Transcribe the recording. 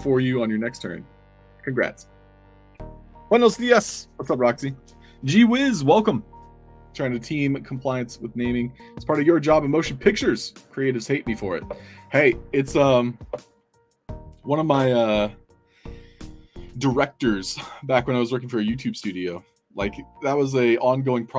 for you on your next turn. Congrats. Buenos dias. What's up, Roxy? Gee whiz, welcome. Trying to team compliance with naming. It's part of your job in motion pictures. Creatives hate me for it. Hey, it's one of my directors back when I was working for a YouTube studio. Like, that was a ongoing project.